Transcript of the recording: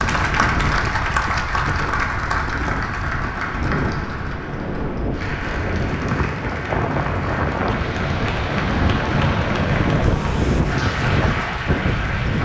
(no speech)